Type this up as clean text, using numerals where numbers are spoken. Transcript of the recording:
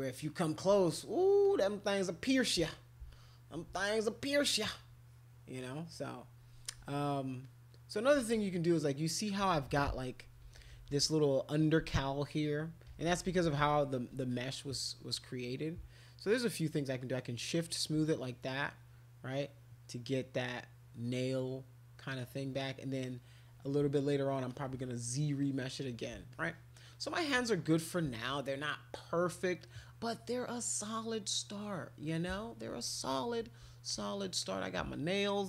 If you come close, ooh, them things will pierce you. Them things will pierce you. You know, so another thing you can do is, like, you see how I've got like this little undercowl here, and that's because of how the mesh was created. So there's a few things I can do. I can shift smooth it like that, right, to get that nail kind of thing back, and then a little bit later on I'm probably gonna Z remesh it again, right? So my hands are good for now. They're not perfect, but they're a solid start, you know? They're a solid start. I got my nails